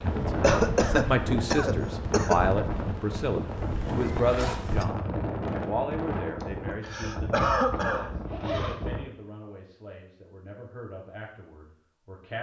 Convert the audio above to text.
sent my 2 sisters, Violet and Priscilla, to his brother John. And while they were there, they married 2 of the natives, so that many of the runaway slaves that were never heard of afterward were captured